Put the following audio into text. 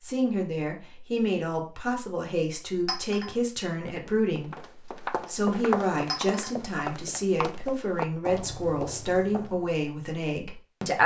Seeing her there, he made all possible haste to take his turn at brooding. So he arrived just in time to see a pilfering red squirrel starting away with an egg.